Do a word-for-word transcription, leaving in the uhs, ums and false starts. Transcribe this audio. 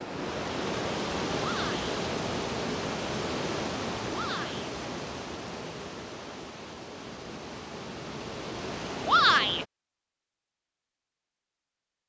Why?